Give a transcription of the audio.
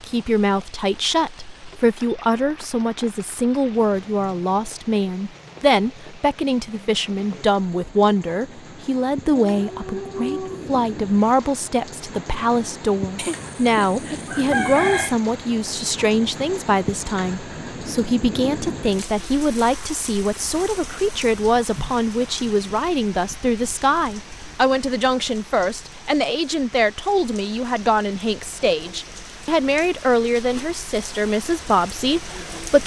Keep your mouth tight shut, for if you utter so much as a single word, you are a lost man." Then, beckoning to the fisherman, dumb with wonder, he led the way up a great flight of marble steps to the palace door. Now, he had grown somewhat used to strange things by this time, so he began to think that he would like to see what sort of a creature it was upon which he was riding thus through the sky. "I went to the junction first, and the agent there told me you had gone in Hank's stage. I had married earlier than her sister, Mrs. Bobbsey, but